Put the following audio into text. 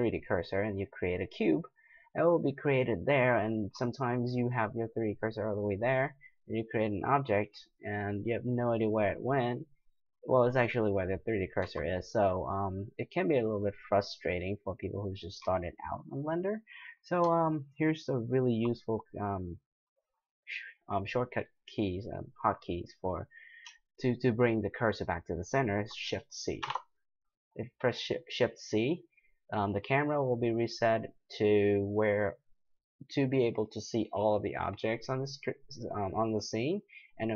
3D cursor and you create a cube, it will be created there, and sometimes you have your 3D cursor all the way there and you create an object and you have no idea where it went. Well, it's actually where the 3D cursor is, so it can be a little bit frustrating for people who just started out on Blender. So here's the really useful shortcut keys, hotkeys for to bring the cursor back to the center. Shift C. If you press Shift C, the camera will be reset to be able to see all of the objects on the screen, on the scene, and